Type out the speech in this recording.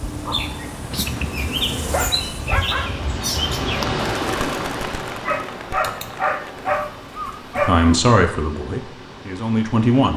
I'm sorry for the boy. He is only 21.